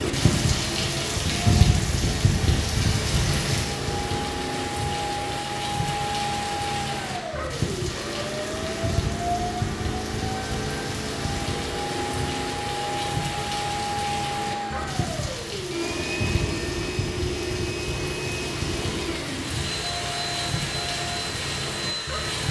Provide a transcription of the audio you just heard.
(no speech)